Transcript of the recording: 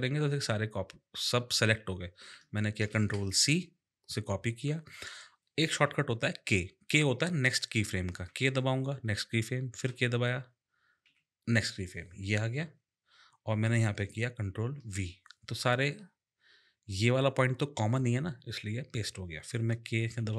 करेंगे तो सारे सब सेलेक्ट हो गए। मैंने किया Ctrl+C से कॉपी किया। एक शॉर्टकट होता है K होता है नेक्स्ट की फ्रेम का। K दबाऊंगा नेक्स्ट की फ्रेम, फिर K दबाया नेक्स्ट की फ्रेम, ये आ गया। और मैंने यहाँ पे किया Ctrl+V, तो सारे ये वाला पॉइंट तो कॉमन नहीं है ना, इसलिए पेस्ट हो गया। फिर मैं K दबा